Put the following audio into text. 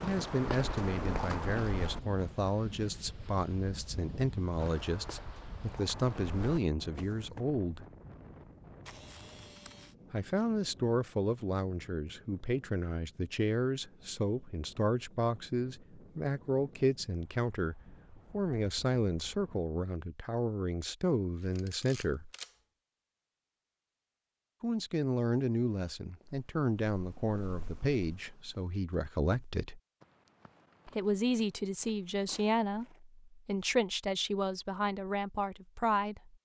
It has been estimated by various ornithologists, botanists, and entomologists that the stump is millions of years old. I found this store full of loungers who patronized the chairs, soap and starch boxes, mackerel kits, and counter, forming a silent circle around a towering stove in the center. Coonskin learned a new lesson and turned down the corner of the page so he'd recollect it. It was easy to deceive Josiana, entrenched as she was behind a rampart of pride.